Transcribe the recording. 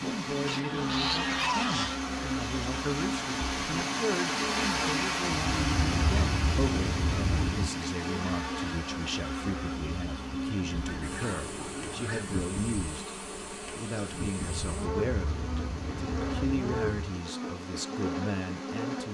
Boy beater music. Like a rooster. And a third, okay, this is a remark to which we shall frequently have occasion to recur. She had grown used, without being herself aware of it, to the peculiarities of this good man and to